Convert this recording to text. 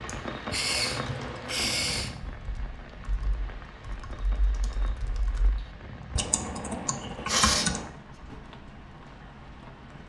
(no speech)